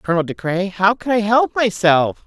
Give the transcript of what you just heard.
Colonel DeCray, how can I help myself?